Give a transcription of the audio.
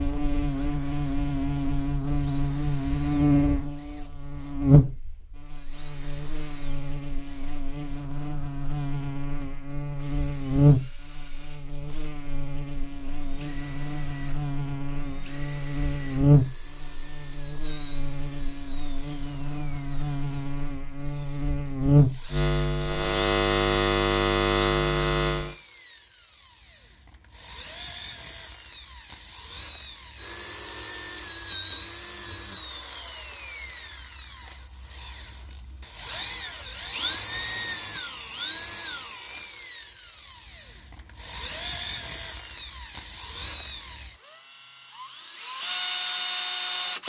(no speech)